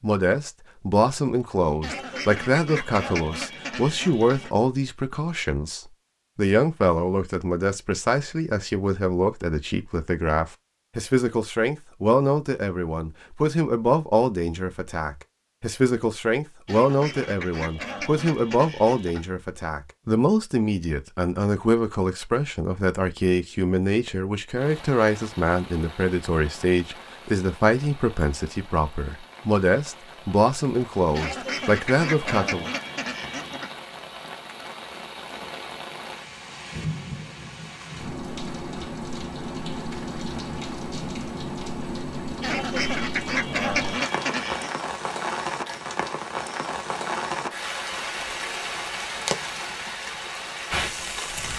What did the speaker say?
Modeste, blossom enclosed, like that of Catullus, was she worth all these precautions? The young fellow looked at Modeste precisely as he would have looked at a cheap lithograph. His physical strength, well known to everyone, put him above all danger of attack. The most immediate and unequivocal expression of that archaic human nature which characterizes man in the predatory stage is the fighting propensity proper. Modeste, blossom enclosed, like that of Catullus.